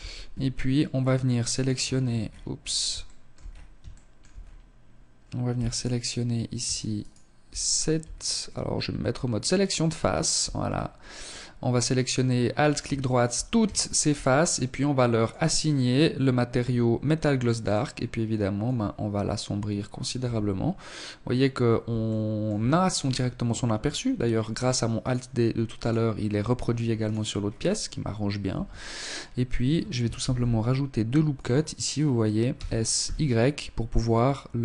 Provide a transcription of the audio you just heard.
Et puis on va venir sélectionner, on va venir sélectionner ici cette, alors je vais me mettre au mode sélection de face, voilà. On va sélectionner Alt, clic droite, toutes ces faces, et puis on va leur assigner le matériau Metal Gloss Dark, et puis évidemment, on va l'assombrir considérablement. Vous voyez qu'on a directement son aperçu, d'ailleurs grâce à mon Alt D de tout à l'heure, il est reproduit également sur l'autre pièce, qui m'arrange bien. Et puis, je vais tout simplement rajouter 2 loop cuts, ici vous voyez SY, pour pouvoir